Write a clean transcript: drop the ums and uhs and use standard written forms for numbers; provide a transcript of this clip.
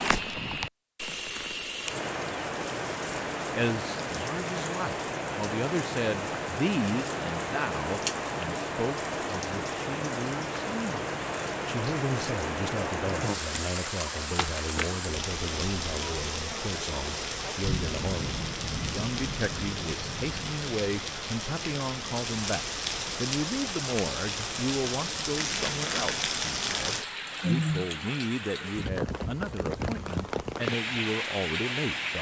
As large as life, while the other said, thee and thou, and spoke as if she were singular. She heard him say just after dawn at 9 o'clock in Bow Valley more than a dozen Marine cowboys in court songs, Wade in the Harley. The young detective was hastening away when Papillon called him back. "When we leave the morgue you will want to go somewhere else," he said. "You told me that you had another appointment, and that you were already late."